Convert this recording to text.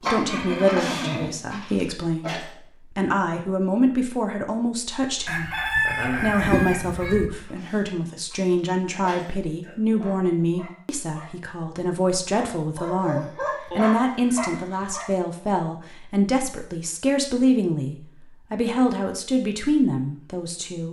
"Don't take me literally, Teresa," he explained, and I, who a moment before had almost touched him, now held myself aloof and heard him with a strange, untried pity, newborn in me. "Teresa," he called, in a voice dreadful with alarm, and in that instant the last veil fell, and desperately, scarce believingly, I beheld how it stood between them, those two,